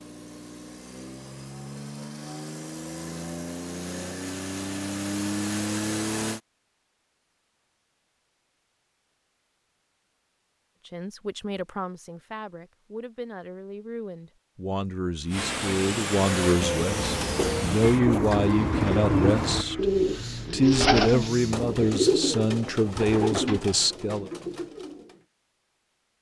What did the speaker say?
Which made a promising fabric, would have been utterly ruined. Wanderers eastward, wanderers west, know you why you cannot rest? 'Tis that every mother's son travails with a skeleton.